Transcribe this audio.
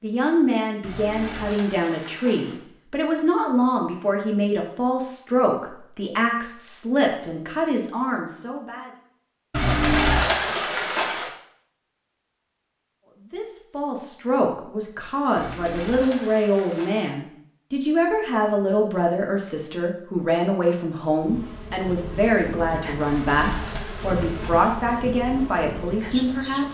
The young man began cutting down a tree, but it was not long before he made a false stroke. The axe slipped and cut his arm so bad. This false stroke was caused by the little gray old man. Did you ever have a little brother or sister who ran away from home and was very glad to run back, or be brought back again by a policeman perhaps?